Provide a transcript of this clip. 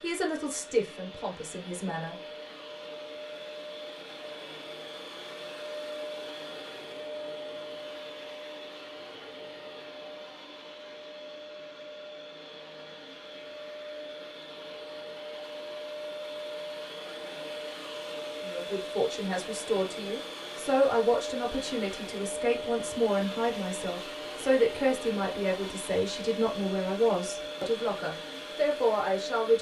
He is a little stiff and pompous in his manner. Your good fortune has restored to you. So I watched an opportunity to escape once more and hide myself, so that Kirsty might be able to say she did not know where I was. Out of Locker. Therefore I shall return.